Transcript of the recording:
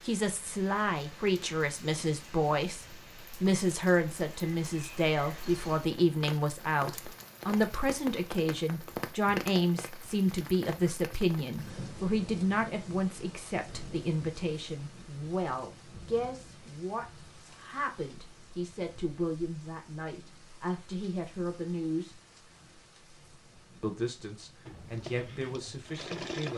"He's a sly creature, is Mrs. Boyce," Mrs. Hearn said to Mrs. Dale before the evening was out. On the present occasion, John Ames seemed to be of this opinion, for he did not at once accept the invitation. "Well, guess what's happened," he said to William that night, after he had heard the news. Distance, and yet there was sufficient daylight